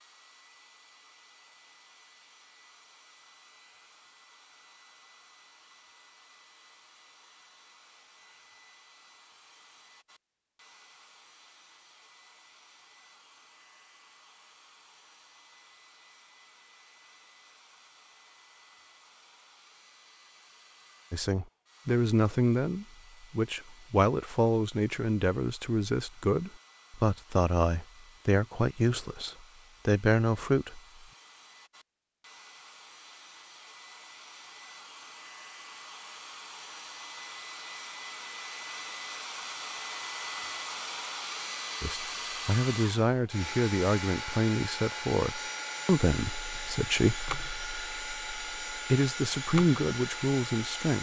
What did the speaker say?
I sing. There is nothing, then, which, while it follows nature, endeavours to resist good? But, thought I, they are quite useless. They bear no fruit. I have a desire to hear the argument plainly set forth. Well then, said she, it is the supreme good which rules in strength.